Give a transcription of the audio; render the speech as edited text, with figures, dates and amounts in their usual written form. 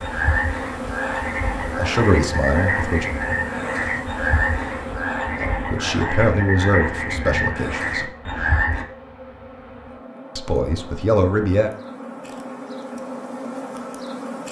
A sugary smile which she apparently reserved for special occasions. Boys with yellow ribbed